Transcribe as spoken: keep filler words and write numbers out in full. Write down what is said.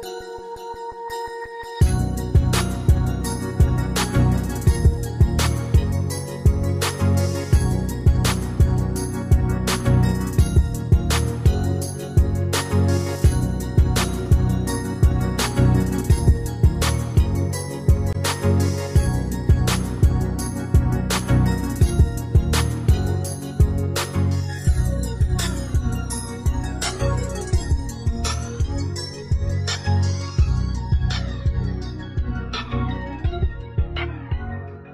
(no speech)